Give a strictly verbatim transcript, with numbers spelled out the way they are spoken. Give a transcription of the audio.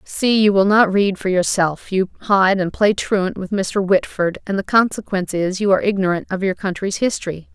See, you will not read for yourself. You hide and play truant with Mister Whitford, and the consequence is you are ignorant of your country's history.